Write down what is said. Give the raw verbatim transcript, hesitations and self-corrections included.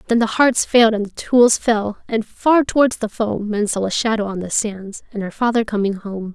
Then the hearts failed and the tools fell, and far towards the foam men saw a shadow on the sands, and her father coming home.